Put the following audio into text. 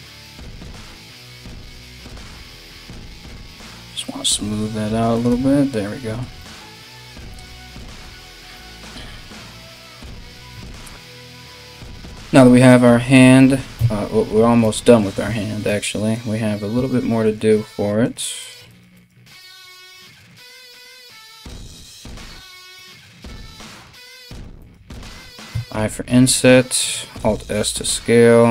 Just want to smooth that out a little bit. There we go. Now that we have our hand, we're almost done with our hand actually. We have a little bit more to do for it. I for inset, Alt S to scale.